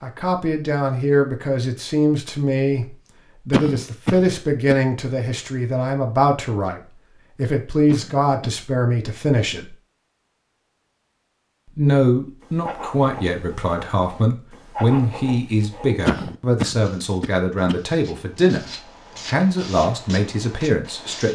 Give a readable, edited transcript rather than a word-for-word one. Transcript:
I copy it down here because it seems to me that it is the fittest beginning to the history that I am about to write, if it please God to spare me to finish it. No, not quite yet, replied Halfman. When he is bigger, where the servants all gathered round the table for dinner, Hans at last made his appearance, stretched